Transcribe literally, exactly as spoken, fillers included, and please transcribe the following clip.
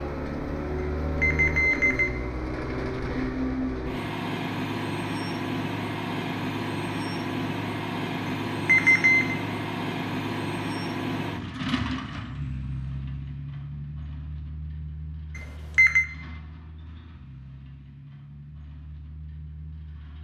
(no speech)